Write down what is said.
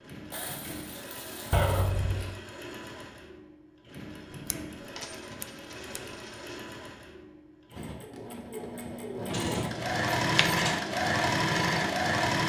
(no speech)